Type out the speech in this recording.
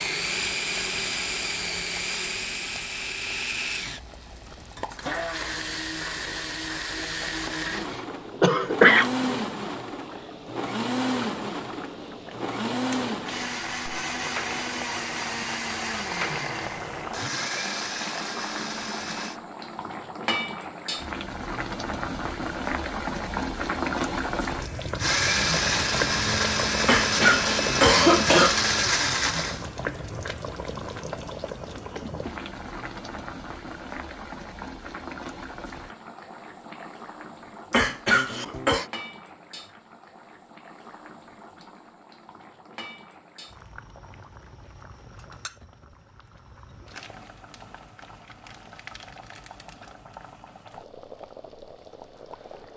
(no speech)